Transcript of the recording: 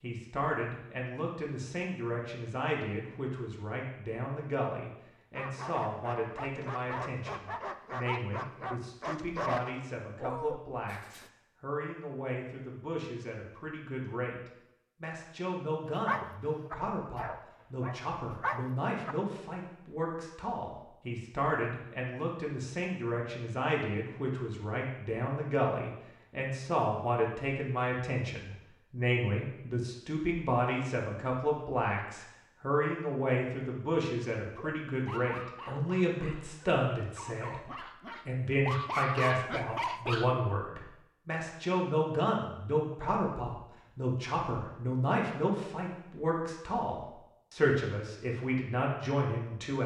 He started and looked in the same direction as I did, which was right down the gully, and saw what had taken my attention, namely, the stooping bodies of a couple of blacks hurrying away through the bushes at a pretty good rate. "Mass Joe no gun, no powder pot, no chopper, no knife, no fight works tall." He started and looked in the same direction as I did, which was right down the gully, and saw what had taken my attention, namely, the stooping bodies of a couple of blacks hurrying away through the bushes at a pretty good rate. "Only a bit stunned," it said, and then I gasped out the one word. "Mass Joe no gun, no powder pop, no chopper, no knife, no fight works tall." Search of us if we did not join him in 2